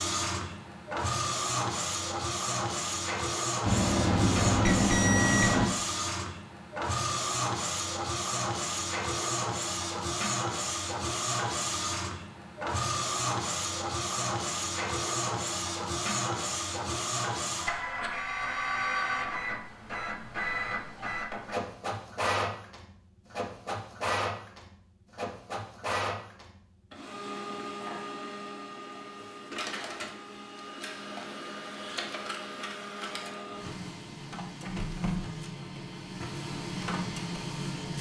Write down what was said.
(no speech)